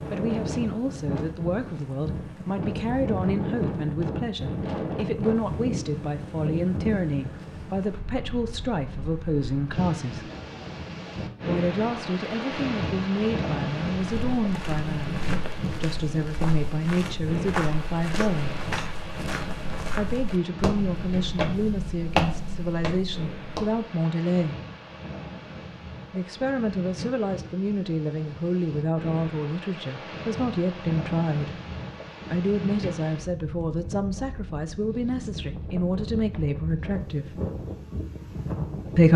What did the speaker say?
But we have seen also that the work of the world might be carried on in hope and with pleasure, if it were not wasted by folly and tyranny, by the perpetual strife of opposing classes. While it lasted, everything that was made by man was adorned by man, just as everything made by nature is adorned by her. I beg you to bring your commission of lunacy against civilization without more delay. The experiment of a civilized community living wholly without art or literature has not yet been tried. I do admit, as I have said before, that some sacrifice will be necessary in order to make labor attractive.